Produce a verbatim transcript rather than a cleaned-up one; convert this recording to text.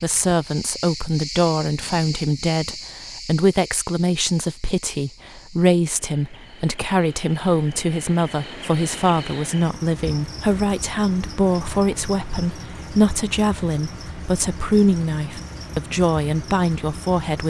The servants opened the door and found him dead, and with exclamations of pity raised him and carried him home to his mother, for his father was not living. Her right hand bore for its weapon not a javelin, but a pruning knife. Of joy, and bind your forehead with